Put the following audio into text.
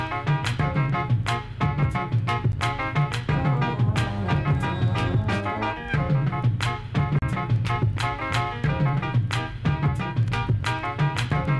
(no speech)